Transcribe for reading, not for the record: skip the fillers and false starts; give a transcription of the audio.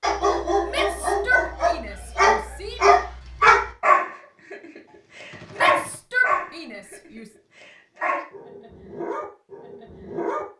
Mr. Penis, you see? Mr. Penis, you see?